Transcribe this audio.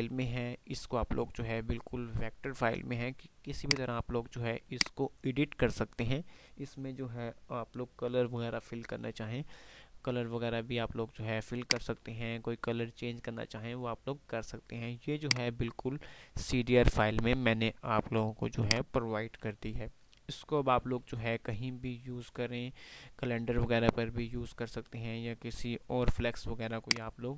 में है इसको आप लोग जो है बिल्कुल वेक्टर फाइल में है कि किसी भी तरह आप लोग जो है इसको एडिट कर सकते हैं। इसमें जो है आप लोग कलर वगैरह फिल करना चाहें, कलर वगैरह भी आप लोग जो है फिल कर सकते हैं, कोई कलर चेंज करना चाहें वो आप लोग कर सकते हैं। ये जो है बिल्कुल CDR फाइल में मैंने आप लोगों को जो है प्रोवाइड कर दी है। इसको अब आप लोग जो है कहीं भी यूज़ करें, कैलेंडर वगैरह पर भी यूज़ कर सकते हैं या किसी और फ्लेक्स वगैरह कोई आप लोग